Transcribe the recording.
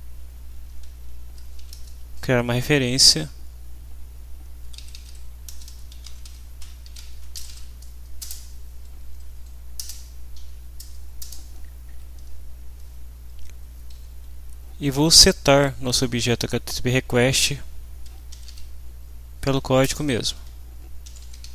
Criar uma referência. E vou setar nosso objeto HTTP request pelo código mesmo.